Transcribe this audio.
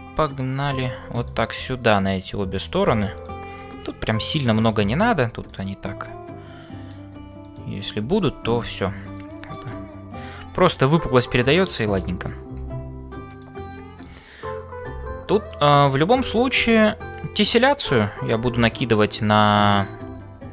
Погнали вот так сюда, на эти обе стороны. Тут прям сильно много не надо. Тут они так. Если будут, то все. Просто выпуклость передается и ладненько. Тут в любом случае тесселяцию я буду накидывать на